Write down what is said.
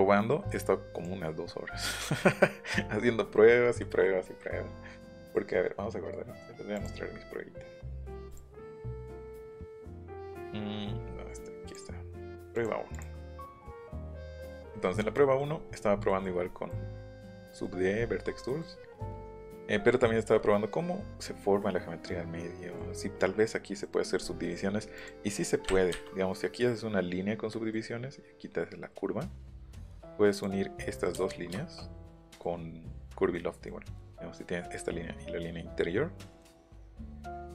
jugando, he estado como unas 2 horas haciendo pruebas y pruebas y pruebas. Porque, a ver, vamos a guardar. Les voy a mostrar mis pruebitas. No, aquí está. Prueba 1. Entonces, en la prueba 1 estaba probando igual con SubDE, Vertex Tools. Pero también estaba probando cómo se forma la geometría al medio. Si tal vez aquí se puede hacer subdivisiones. Y sí se puede. Digamos, si aquí haces una línea con subdivisiones y aquí te haces la curva, puedes unir estas 2 líneas con Curvy Loft igual. Digamos, si tienes esta línea y la línea interior,